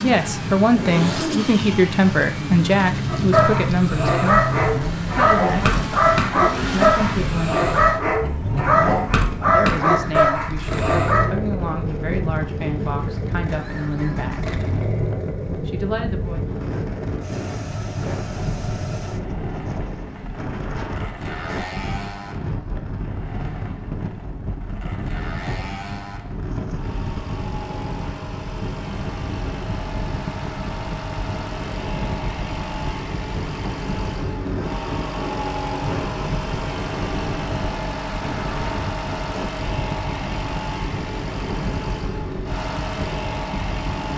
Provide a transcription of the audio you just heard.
Yes, for one thing, you can keep your temper, and Jack, who's quick at numbers, can also. That was nice. Nice and sweet one. There was Miss Nan, to be sure, tugging along with a very large bandbox tied up in a linen bag. She delighted the boy.